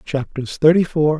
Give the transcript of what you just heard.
chapters 34